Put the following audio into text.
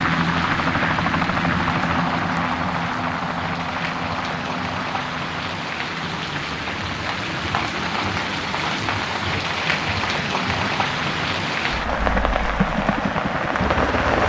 (no speech)